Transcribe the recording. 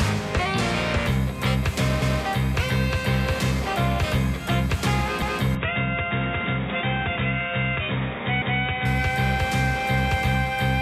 (no speech)